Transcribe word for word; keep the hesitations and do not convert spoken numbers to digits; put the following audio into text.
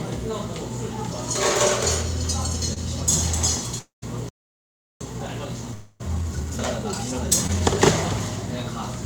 (no speech)